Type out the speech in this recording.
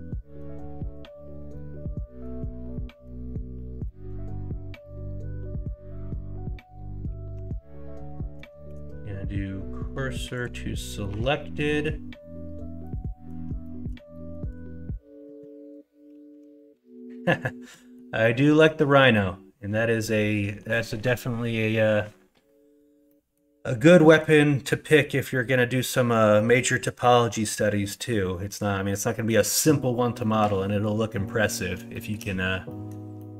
Gonna do cursor to selected. I do like the rhino, and that's definitely a good weapon to pick if you're gonna do some major topology studies too. It's not gonna be a simple one to model, and it'll look impressive if you can